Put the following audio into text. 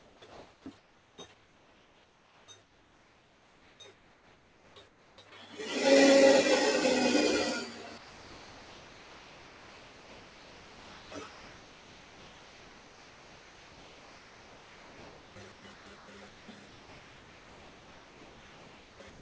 (no speech)